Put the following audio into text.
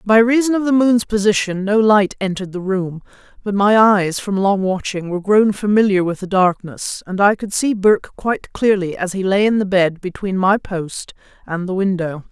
By reason of the moon's position, no light entered the room, but my eyes, from long watching, were grown familiar with the darkness, and I could see Burke quite clearly as he lay in the bed between my post and the window.